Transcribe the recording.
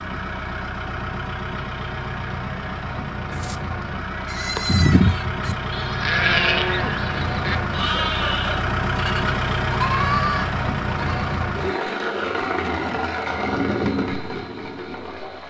(no speech)